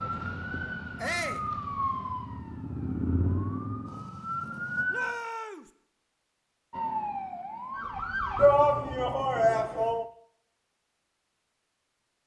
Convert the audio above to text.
Hey! No! Get off your heart, asshole!